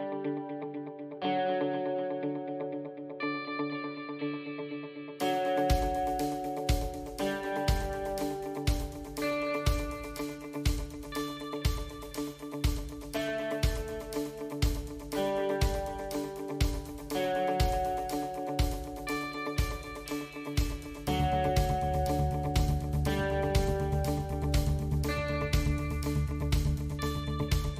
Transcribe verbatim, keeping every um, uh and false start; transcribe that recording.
(no speech)